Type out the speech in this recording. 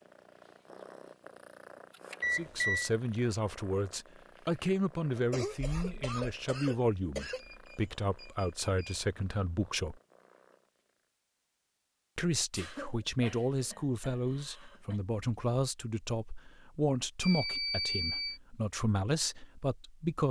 6 or 7 years afterwards, I came upon the very thing in a shabby volume, picked up outside a second-hand bookshop. Characteristic which made all his schoolfellows, from the bottom class to the top, want to mock at him, not from malice, but because